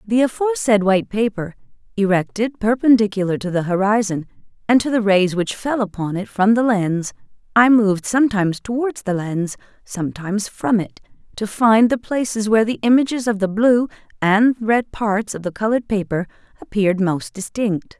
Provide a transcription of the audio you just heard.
The aforesaid white paper, erected perpendicular to the horizon and to the rays which fell upon it from the lens, I moved sometimes towards the lens, sometimes from it, to find the places where the images of the blue and red parts of the colored paper appeared most distinct.